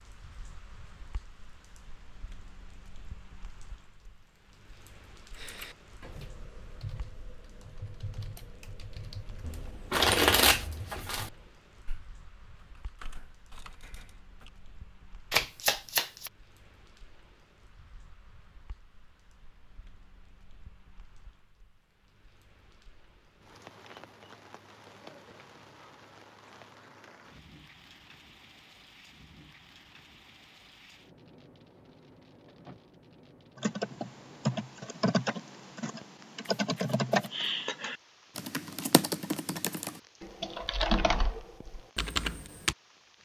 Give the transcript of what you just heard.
(no speech)